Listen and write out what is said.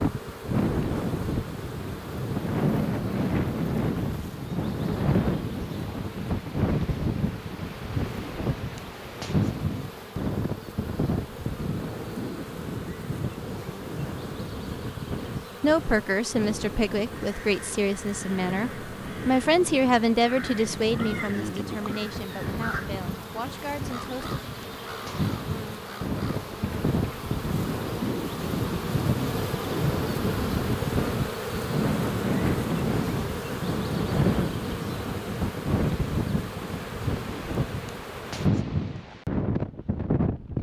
"No, Perker," said Mr. Pickwick, with great seriousness of manner. "My friends here have endeavored to dissuade me from this determination, but without avail. Watch guards and toast..."